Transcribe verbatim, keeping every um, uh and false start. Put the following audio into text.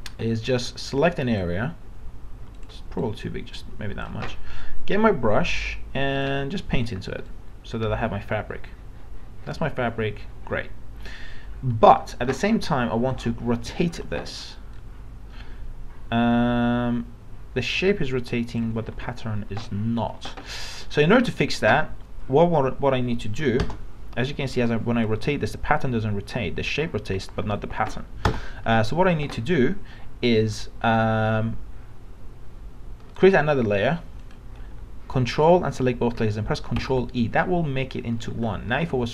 is just select an area. It's probably too big, just maybe that much. Get my brush and just paint into it so that I have my fabric. That's my fabric, great. But at the same time I want to rotate this. Um, the shape is rotating but the pattern is not. So in order to fix that, what, what, what I need to do, as you can see, as I, when I rotate this, the pattern doesn't rotate, the shape rotates but not the pattern. Uh, so what I need to do is um, create another layer, Control and select both layers and press Control E. That will make it into one. Now if I was